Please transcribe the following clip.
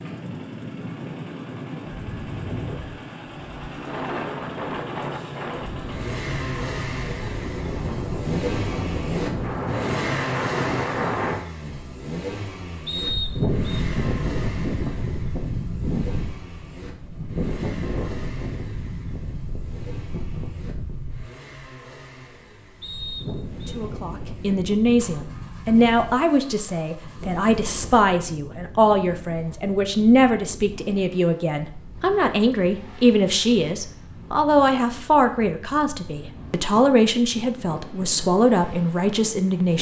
2 o'clock in the gymnasium. And now I wish to say that I despise you and all your friends and wish never to speak to any of you again. I'm not angry, even if she is, although I have far greater cause to be. The toleration she had felt was swallowed up in righteous indignation.